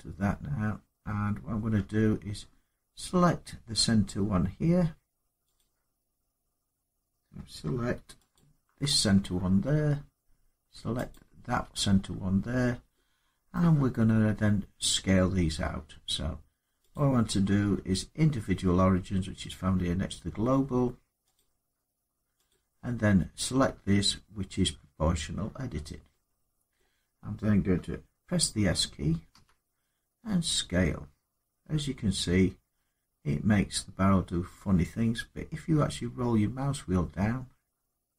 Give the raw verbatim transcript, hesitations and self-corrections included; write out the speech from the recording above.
to that now, and what I'm going to do is select the center one here, select this center one there, select that center one there, and we're going to then scale these out. So what I want to do is individual origins, which is found here next to the global, and then select this, which is proportional editing. I'm then going to press the S key and scale. As you can see, it makes the barrel do funny things, but if you actually roll your mouse wheel down